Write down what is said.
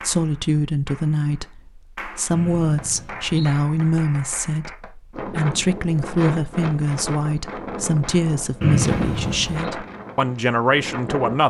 solitude into the night. Some words she now in murmurs said, and trickling through her fingers white, some tears of misery she shed. One generation to another.